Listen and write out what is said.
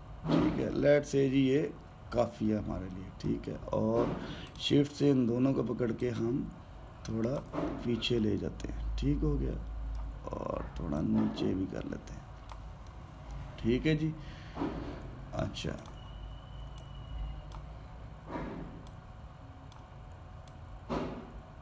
ठीक है। लेट से जी ये काफ़ी है हमारे लिए, ठीक है। और शिफ्ट से इन दोनों को पकड़ के हम थोड़ा पीछे ले जाते हैं, ठीक हो गया। और थोड़ा नीचे भी कर लेते हैं, ठीक है जी। अच्छा,